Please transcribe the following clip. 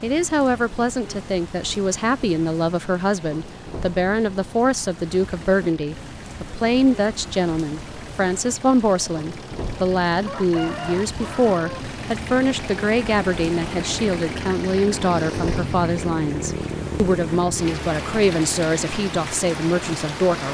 It is, however, pleasant to think that she was happy in the love of her husband, the Baron of the Forests of the Duke of Burgundy, a plain Dutch gentleman, Francis von Borselen, the lad who, years before, had furnished the grey gabardine that had shielded Count William's daughter from her father's lions. "The word of Malsen is but a craven, sirs, if he doth say the merchants of Dork are